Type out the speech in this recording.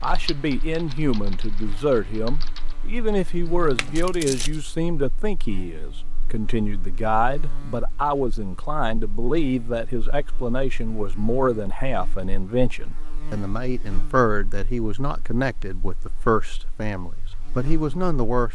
I should be inhuman to desert him, even if he were as guilty as you seem to think he is," continued the guide, but I was inclined to believe that his explanation was more than half an invention. And the mate inferred that he was not connected with the first families. But he was none the worse